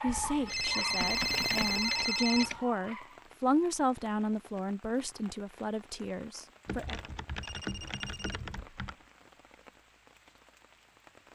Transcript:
"He's safe," she said, and, to Jane's horror, flung herself down on the floor and burst into a flood of tears.